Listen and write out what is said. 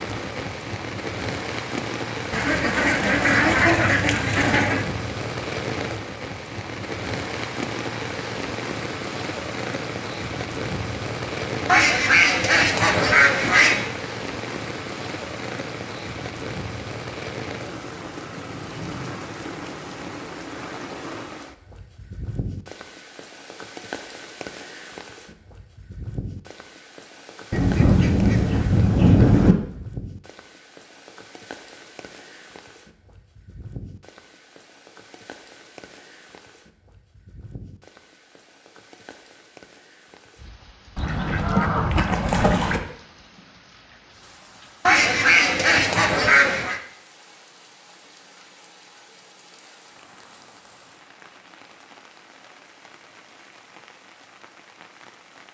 (no speech)